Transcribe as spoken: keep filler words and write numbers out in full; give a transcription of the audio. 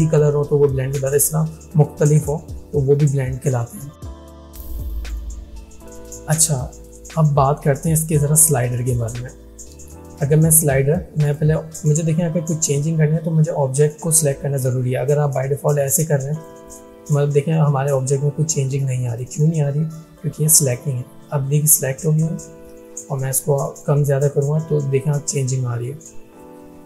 Colour हो तो वो ब्लेंड कलर, इस तरह मुख्तलिफ हो तो वो भी ब्लेंड कहलाते हैं। अच्छा, अब बात करते हैं इसके ज़रा स्लाइडर के बारे में। अगर मैं स्लाइडर मैं पहले मुझे देखें अगर कुछ चेंजिंग करनी है तो मुझे ऑब्जेक्ट को सिलेक्ट करना ज़रूरी है। अगर आप बाय डिफ़ॉल्ट ऐसे कर रहे हैं मतलब देखें हमारे ऑब्जेक्ट में कुछ चेंजिंग नहीं आ रही। क्यों नहीं आ रही? क्योंकि ये सिलेक्टिंग है। अब देखिए सिलेक्ट हो गया और मैं इसको कम ज़्यादा करूँगा तो देखें आप चेंजिंग आ रही है।